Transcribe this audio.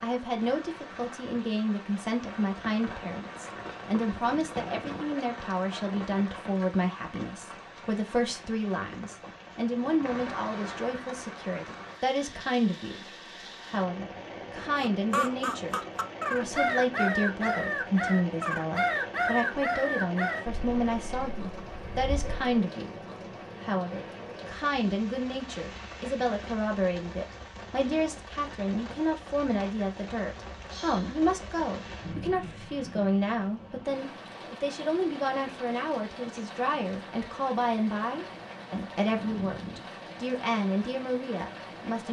I have had no difficulty in gaining the consent of my kind parents, and am promised that everything in their power shall be done to forward my happiness, were the first 3 lines, and in one moment all was joyful security. That is kind of you, Helen, kind and good-natured. You are so like your dear brother, continued Isabella, but I quite doted on you the first moment I saw you. That is kind of you, however, kind and good-natured. Isabella corroborated it. My dearest Catherine, you cannot form an idea of the dirt. Come, you must go. You cannot refuse going now, but then, if they should only be gone out for an hour till it is drier, and call by and by? And at every word, dear Anne and dear Maria must